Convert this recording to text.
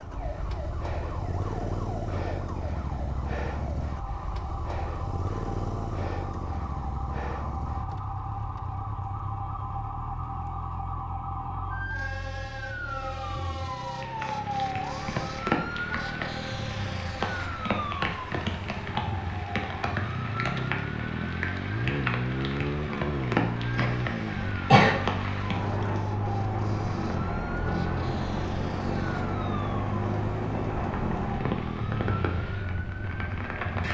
(no speech)